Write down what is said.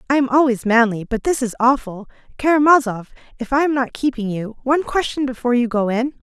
I'm always manly, but this is awful. Karamazov, if I am not keeping you, one question before you go in.